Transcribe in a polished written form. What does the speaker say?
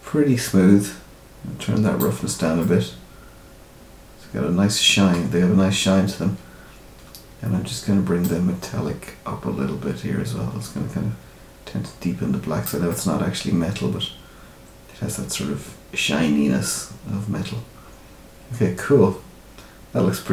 pretty smooth. I'll turn that roughness down a bit. It's got a nice shine. They have a nice shine to them. And I'm just going to bring the metallic up a little bit here as well. It's going to kind of tend to deepen the blacks. I know it's not actually metal, but it has that sort of shininess of metal. Okay, cool. That looks pretty